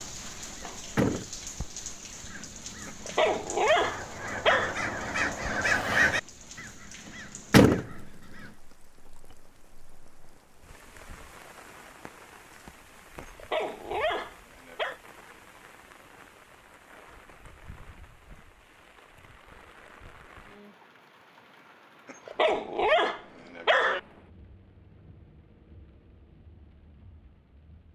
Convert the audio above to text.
(no speech)